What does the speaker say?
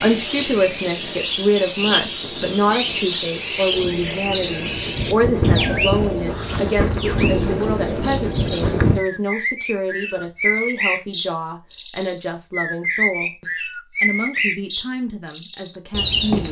Unscrupulousness gets rid of much, but not of toothache or wounded vanity, or the sense of loneliness, against which, as the world at present stands, there is no security but a thoroughly healthy jaw and a just loving soul. And a monkey beat time to them as the cats mew.